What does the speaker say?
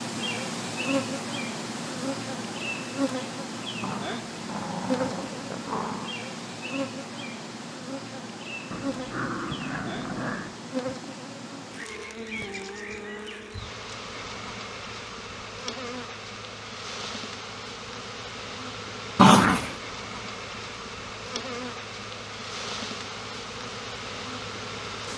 (no speech)